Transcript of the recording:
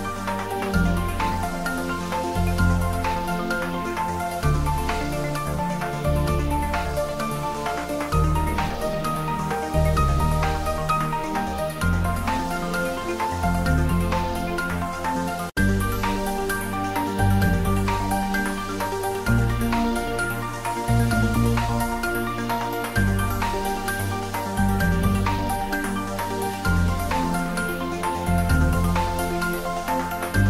(no speech)